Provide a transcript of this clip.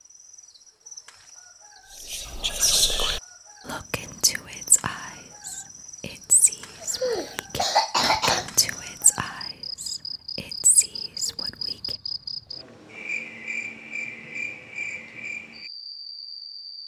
Just look into its eyes. It sees what we can. Look into its eyes. It sees what we can.